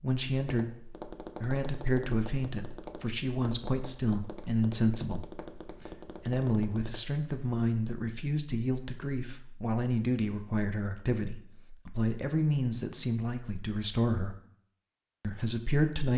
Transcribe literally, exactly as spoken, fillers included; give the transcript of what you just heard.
When she entered, her aunt appeared to have fainted, for she was quite still and insensible, and Emily, with a strength of mind that refused to yield to grief while any duty required her activity, applied every means that seemed likely to restore her. Has appeared tonight